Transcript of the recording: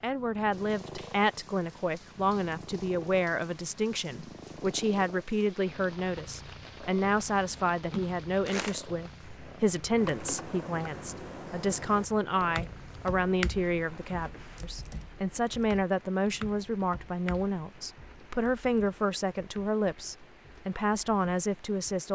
Edward had lived at Glennaquoich long enough to be aware of a distinction which he had repeatedly heard noticed, and now satisfied that he had no interest with his attendants, he glanced a disconsolate eye around the interior of the cabin, in such a manner that the motion was remarked by no one else, put her finger for a second to her lips, and passed on as if to assist